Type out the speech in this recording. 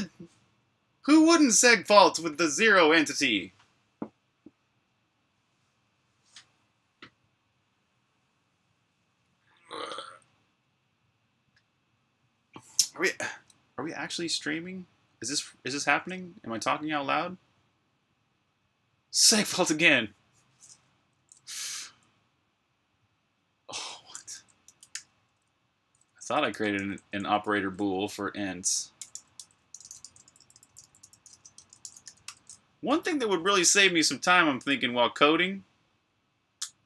Who wouldn't segfault with the zero entity? Are we actually streaming? Is this happening? Am I talking out loud? Segfault again. Oh, what? I thought I created an operator bool for ints. One thing that would really save me some time, I'm thinking, while coding,